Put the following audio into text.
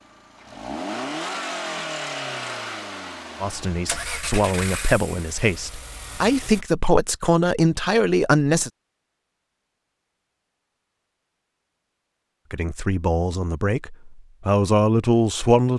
Osthenes, swallowing a pebble in his haste. I think the Poets' Corner entirely unnecessary. Getting 3 balls on the break. How's our little swanlet?